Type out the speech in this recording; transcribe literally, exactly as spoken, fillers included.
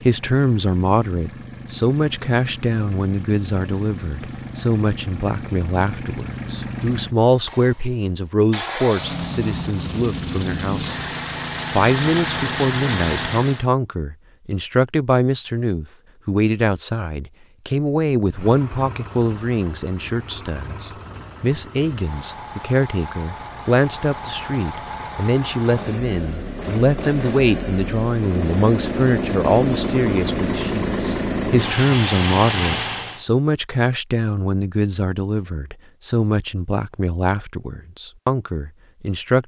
His terms are moderate, so much cash down when the goods are delivered, so much in blackmail afterwards. Through small square panes of rose quartz the citizens looked from their houses. Five minutes before midnight, Tommy Tonker, instructed by Mister Knuth, who waited outside, came away with one pocketful of rings and shirt studs. Miss Agins, the caretaker, glanced up the street, and then she let them in, and left them to wait in the drawing room amongst furniture all mysterious with the sheets. His terms are moderate, so much cash down when the goods are delivered, so much in blackmail afterwards. Tonker, instructed